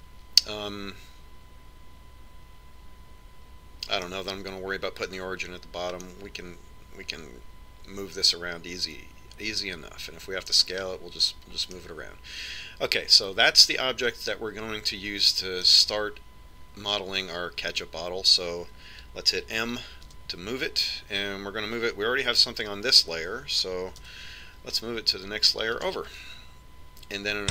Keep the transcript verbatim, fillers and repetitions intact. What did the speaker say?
Um, I don't know that I'm going to worry about putting the origin at the bottom. We can we can move this around easy easy enough, and if we have to scale it, we'll just we'll just move it around. Okay, so that's the object that we're going to use to start modeling our ketchup bottle. So let's hit M to move it, and we're going to move it. We already have something on this layer, so let's move it to the next layer over. And then